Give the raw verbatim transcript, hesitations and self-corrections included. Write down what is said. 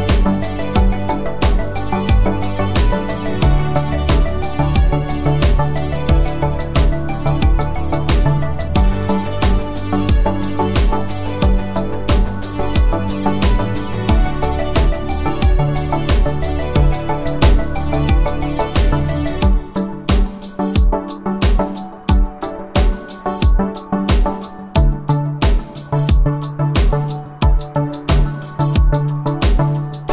(no speech)